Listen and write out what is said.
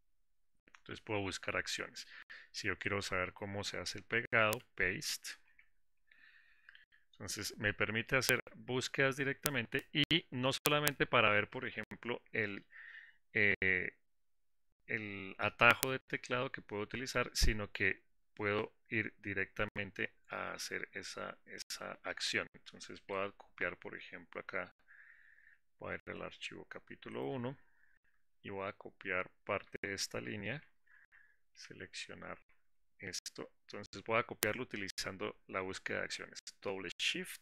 Entonces puedo buscar acciones. Si yo quiero saber cómo se hace el pegado, paste. Entonces me permite hacer búsquedas directamente y no solamente para ver, por ejemplo, el atajo de teclado que puedo utilizar, sino que puedo ir directamente a hacer esa acción. Entonces voy a copiar, por ejemplo, acá, voy a ir al archivo capítulo 1 y voy a copiar parte de esta línea, seleccionar esto. Entonces voy a copiarlo utilizando la búsqueda de acciones. Doble Shift,